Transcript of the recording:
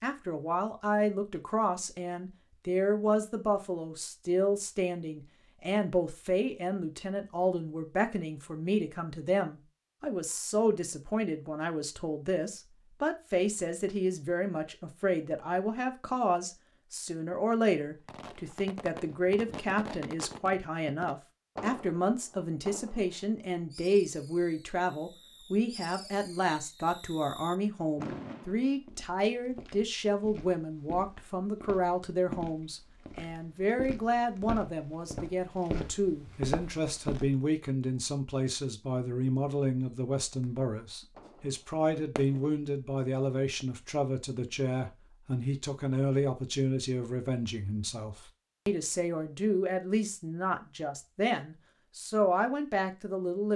After a while, I looked across, and there was the buffalo still standing, and both Fay and Lieutenant Alden were beckoning for me to come to them. I was so disappointed when I was told this, but Fay says that he is very much afraid that I will have cause, sooner or later, to think that the grade of captain is quite high enough. After months of anticipation and days of weary travel, we have at last got to our army home. 3 tired, disheveled women walked from the corral to their homes, and very glad one of them was to get home too. His interest had been weakened in some places by the remodelling of the western boroughs. His pride had been wounded by the elevation of Trevor to the chair, and he took an early opportunity of revenging himself. To say or do, at least not just then, so I went back to the little